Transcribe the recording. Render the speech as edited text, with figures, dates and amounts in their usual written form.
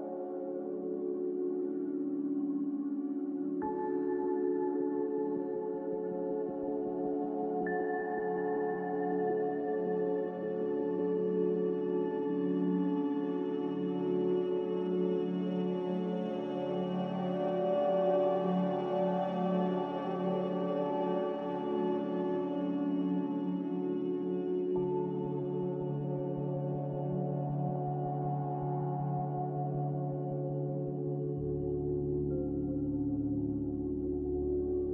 (no speech)